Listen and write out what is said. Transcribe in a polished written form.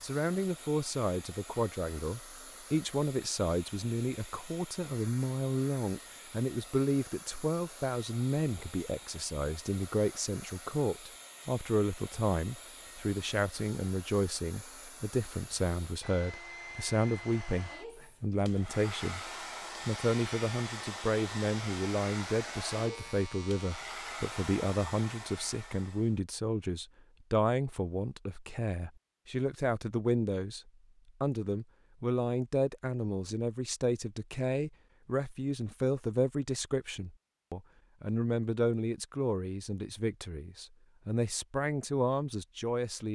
Surrounding the four sides of a quadrangle, each one of its sides was nearly 1/4 of a mile long, and it was believed that 12,000 men could be exercised in the great central court. After a little time, through the shouting and rejoicing, a different sound was heard, the sound of weeping and lamentation, not only for the hundreds of brave men who were lying dead beside the fatal river, but for the other hundreds of sick and wounded soldiers, dying for want of care. She looked out of the windows. Under them were lying dead animals in every state of decay, refuse and filth of every description, and remembered only its glories and its victories, and they sprang to arms as joyously